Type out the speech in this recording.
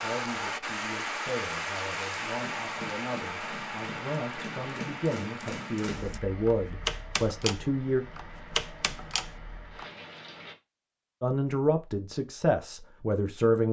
All these expedients failed, however, one after another, as Grant from the beginning had feared that they would. Less than 2 years uninterrupted success, whether serving